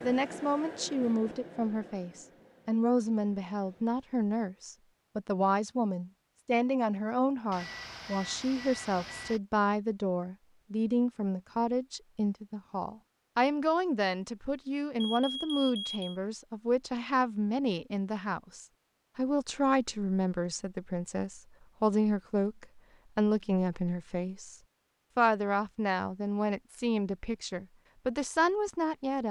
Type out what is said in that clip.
The next moment she removed it from her face, and Rosamond beheld not her nurse, but the wise woman, standing on her own hearth, while she herself stood by the door leading from the cottage into the hall. "I am going then to put you in one of the mood chambers, of which I have many in the house." "I will try to remember," said the princess, holding her cloak and looking up in her face. Farther off now than when it seemed a picture, but the sun was not yet